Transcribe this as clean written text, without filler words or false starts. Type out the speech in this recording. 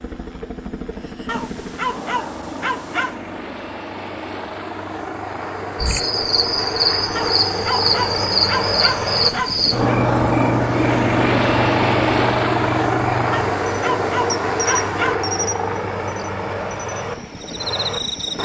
(no speech)